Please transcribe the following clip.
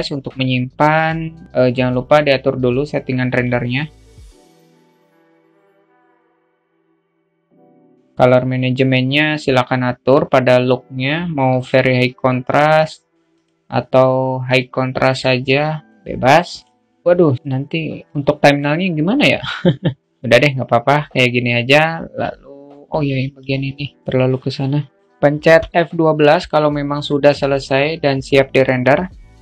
Untuk menyimpan, jangan lupa diatur dulu settingan rendernya. Color manajemennya silakan atur pada looknya, mau very high contrast atau high contrast saja, bebas. Waduh, nanti untuk thumbnailnya gimana ya? Udah deh, nggak apa-apa, kayak gini aja. Lalu, oh iya, bagian ini terlalu ke sana. Pencet F12 kalau memang sudah selesai dan siap di render.